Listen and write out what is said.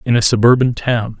In a suburban town,